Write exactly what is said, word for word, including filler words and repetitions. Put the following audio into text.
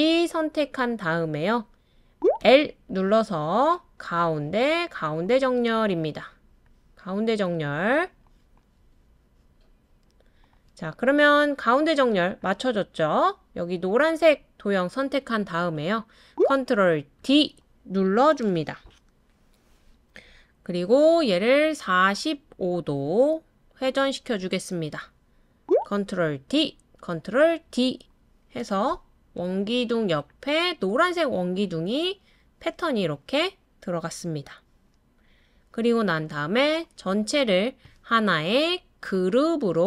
이 선택한 다음에요. L 눌러서 가운데, 가운데 정렬입니다. 가운데 정렬. 자, 그러면 가운데 정렬 맞춰졌죠? 여기 노란색 도형 선택한 다음에요. 컨트롤 D 눌러줍니다. 그리고 얘를 사십오 도 회전시켜 주겠습니다. 컨트롤 D, 컨트롤 D 해서 원기둥 옆에 노란색 원기둥이 패턴이 이렇게 들어갔습니다. 그리고 난 다음에 전체를 하나의 그룹으로